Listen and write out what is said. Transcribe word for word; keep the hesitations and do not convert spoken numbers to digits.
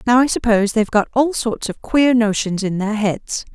Now I suppose they've got all sorts of queer notions in their heads.